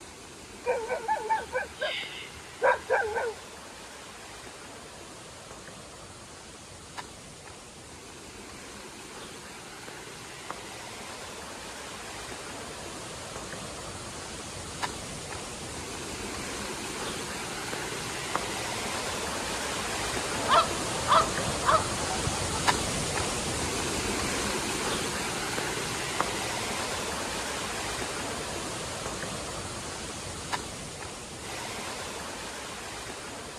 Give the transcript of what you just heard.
(no speech)